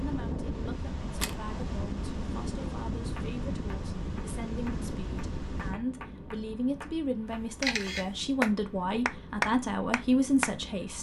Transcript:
the mountain looked up and saw a bag of bones, her foster father's favourite horse, descending with speed, and, believing it to be ridden by Mr. Hager, she wondered why, at that hour, he was in such haste.